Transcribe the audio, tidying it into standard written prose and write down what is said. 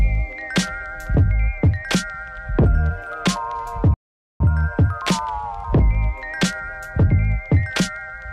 (no speech)